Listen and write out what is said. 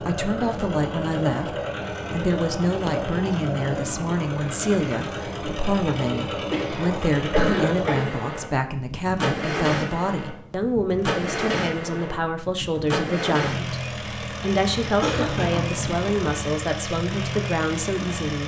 I turned off the light when I left, and there was no light burning in there this morning when Celia, the parlour maid, went there to put the anagram box back in the cabinet and found the body." The young woman placed her hands on the powerful shoulders of the giant, and as she felt the play of the swelling muscles that swung her to the ground so easily,